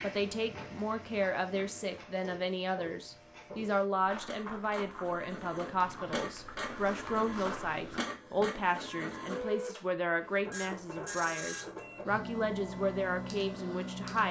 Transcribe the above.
but they take more care of their sick than of any others. These are lodged and provided for in public hospitals, brush-grown hillsides, old pastures, and places where there are great masses of briars, rocky ledges where there are caves in which to hide